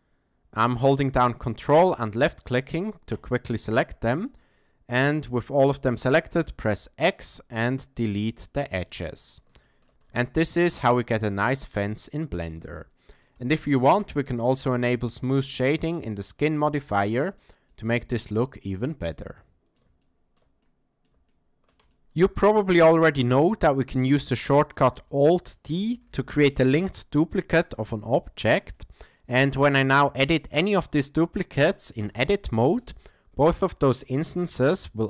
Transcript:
I'm holding down Ctrl and left clicking to quickly select them, and with all of them selected, press X and delete the edges. And this is how we get a nice fence in Blender. And if you want, we can also enable smooth shading in the skin modifier to make this look even better. You probably already know that we can use the shortcut Alt-D to create a linked duplicate of an object. And when I now edit any of these duplicates in edit mode, both of those instances will